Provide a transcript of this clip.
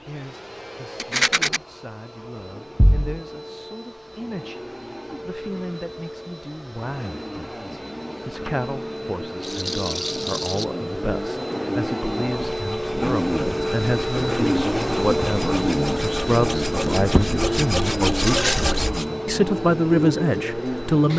There's this little side you love, and there's a sort of energy, the feeling that makes me do wild things. His cattle, horses, and dogs are all of the best, as he believes in thoroughbreds and has no use whatever for scrubs that are either too skinny or brute strength. We sit by the river's edge to lament